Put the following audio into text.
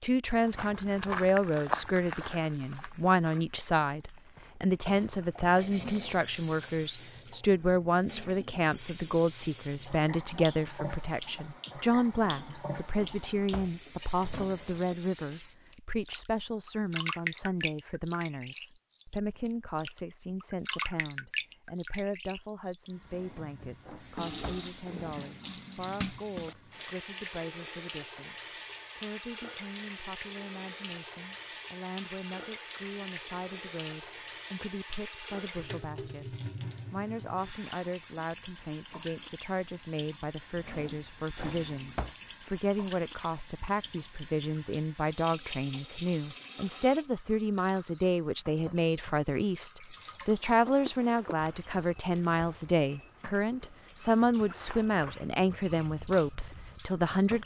2 transcontinental railroads skirted the canyon, one on each side, and the tents of 1,000 construction workers stood where once were the camps of the gold seekers banded together for protection. John Black, the Presbyterian apostle of the Red River, preached special sermons on Sunday for the miners. Pemmican cost 16 cents a pound, and a pair of duffel Hudson's Bay blankets cost $8 or $10. Far-off gold glittered the brighter for the distance. Toreby became in popular imagination a land where nuggets grew on the side of the road and could be picked by the bushel basket. Miners often uttered loud complaints against the charges made by the fur traders for provisions, forgetting what it cost to pack these provisions in by dog train and canoe. Instead of the 30 miles a day which they had made farther east, the travelers were now glad to cover 10 miles a day. Current, someone would swim out and anchor them with ropes till the 100